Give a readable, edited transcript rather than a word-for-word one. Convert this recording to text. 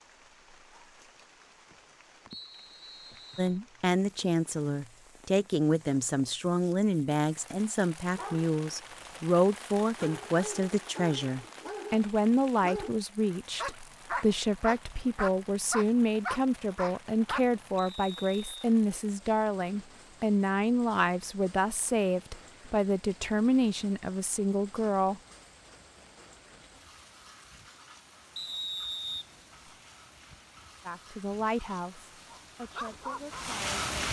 And the Chancellor, taking with them some strong linen bags and some pack mules, rode forth in quest of the treasure. And when the light was reached, the shipwrecked people were soon made comfortable and cared for by Grace and Mrs. Darling, and 9 lives were thus saved by the determination of a single girl. Back to the lighthouse. A treasure was found.